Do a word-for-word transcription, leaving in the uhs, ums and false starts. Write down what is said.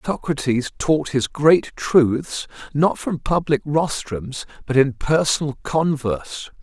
Socrates taught his great truths not from public rostrums, but in personal converse.